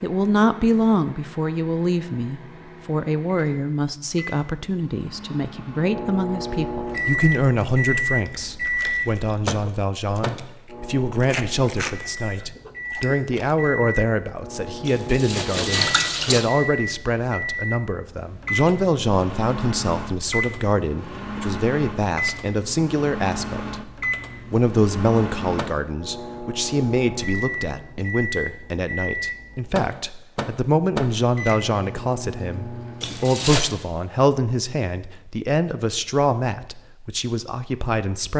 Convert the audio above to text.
It will not be long before you will leave me, for a warrior must seek opportunities to make him great among his people. You can earn 100 francs, went on Jean Valjean, if you will grant me shelter for this night. During the hour or thereabouts that he had been in the garden, he had already spread out a number of them. Jean Valjean found himself in a sort of garden which was very vast and of singular aspect. One of those melancholy gardens which seem made to be looked at in winter and at night. In fact, at the moment when Jean Valjean accosted him, old Fauchelevent held in his hand the end of a straw mat which he was occupied in spreading